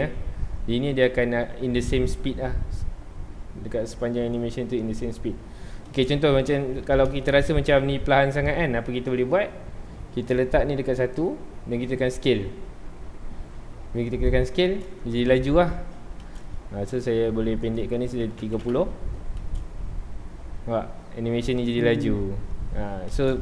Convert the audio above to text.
Ini dia akan in the same speed lah. Dekat sepanjang animation tu in the same speed. Okay, contoh macam kalau kita rasa macam ni perlahan sangat kan, apa kita boleh buat? Kita letak ni dekat satu dan kita akan scale. Bila kita tekan scale, dia jadi laju lah. So saya boleh pendekkan ni jadi 30. Nampak? Animation ni jadi laju. So